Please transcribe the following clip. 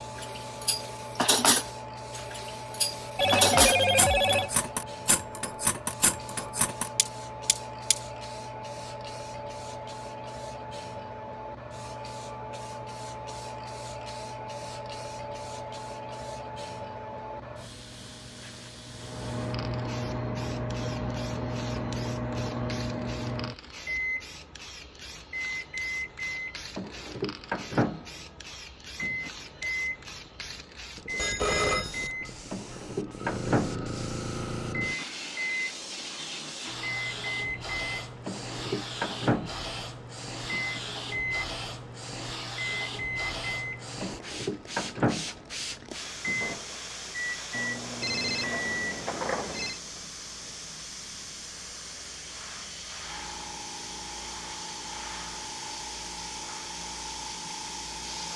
(no speech)